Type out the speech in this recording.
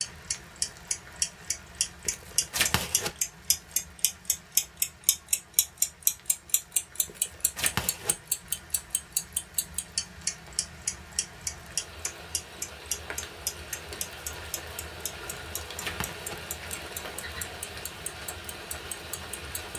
(no speech)